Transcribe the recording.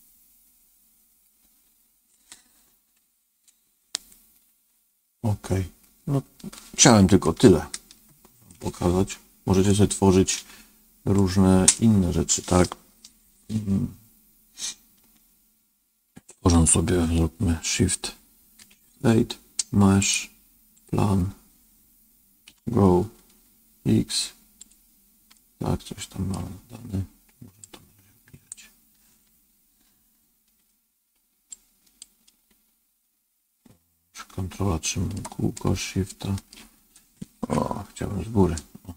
Ok. No, chciałem tylko tyle pokazać. Możecie sobie tworzyć różne inne rzeczy, tak? Tworząc sobie, zróbmy Shift 8, Mesh, Plan, Go, X. Tak, coś tam mamy dane. Może to będzie widać. Kontrola, trzymam kółko, Shifta. O, chciałem z góry. O.